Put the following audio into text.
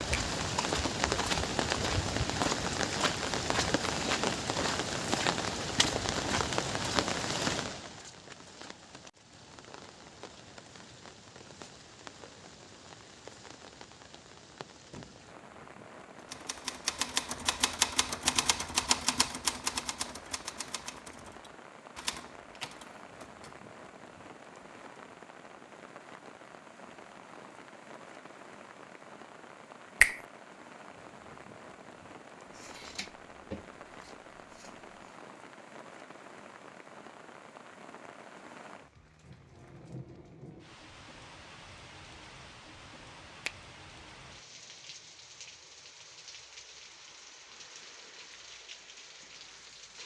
(no speech)